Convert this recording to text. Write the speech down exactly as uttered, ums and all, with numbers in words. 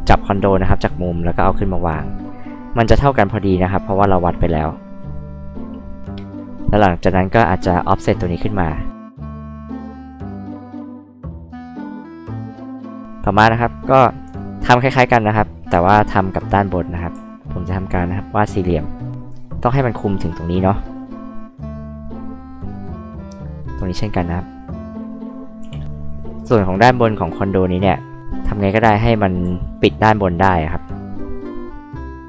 จับคอนโดนะครับจากมุมแล้วก็เอาขึ้นมาวางมันจะเท่ากันพอดีนะครับเพราะว่าเราวัดไปแล้วแล้วหลังจากนั้นก็อาจจะ offset ตัวนี้ขึ้นมาต่อมานะครับก็ทำคล้ายๆกันนะครับแต่ว่าทำกับด้านบนนะครับผมจะทำการนะครับวาดสี่เหลี่ยมต้องให้มันคุมถึงตรงนี้เนาะตรงนี้เช่นกันนะครับส่วนของด้านบนของคอนโดนี้เนี่ยทำไงก็ได้ให้มันปิดด้านบนได้ครับ